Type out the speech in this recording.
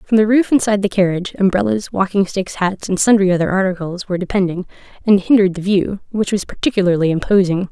From the roof inside the carriage, umbrellas, walking sticks, hats, and sundry other articles were depending, and hindered the view, which was particularly imposing.